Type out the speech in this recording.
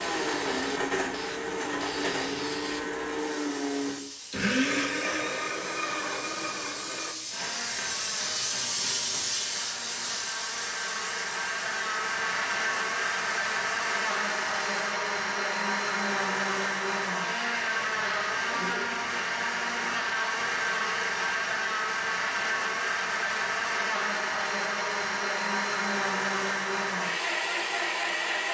(no speech)